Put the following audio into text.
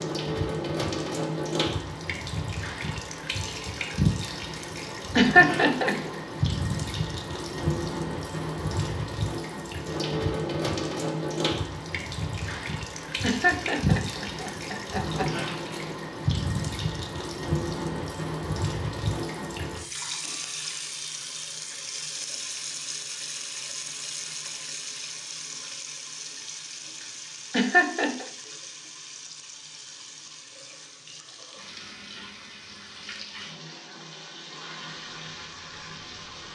(no speech)